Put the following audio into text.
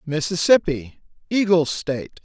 Mississippi, Eagle State.